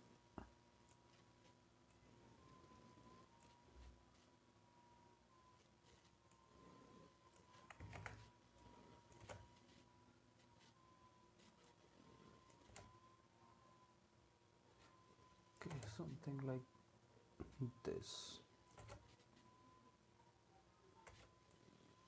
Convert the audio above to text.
Okay, something like this.